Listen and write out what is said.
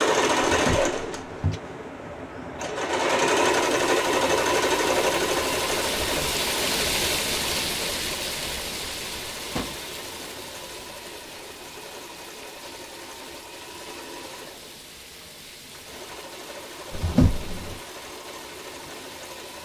(no speech)